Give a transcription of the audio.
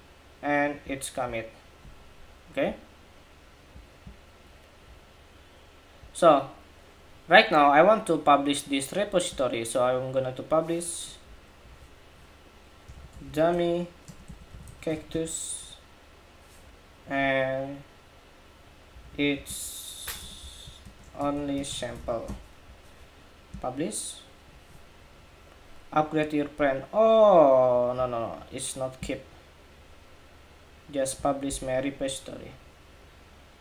and its commit. Okay, so right now I want to publish this repository, so I'm gonna to publish dummy cactus and it's only sample. Publish. Upgrade your friend. Oh no, it's not keep. Just publish my repository.